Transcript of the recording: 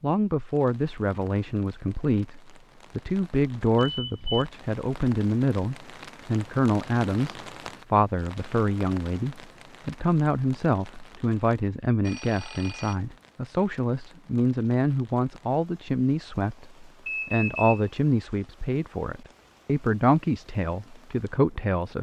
Long before this revelation was complete, the two big doors of the porch had opened in the middle, and Colonel Adams, father of the furry young lady, had come out himself to invite his eminent guest inside. A socialist means a man who wants all the chimneys swept, and all the chimney sweeps paid for it. A paper donkey's tail to the coat tails of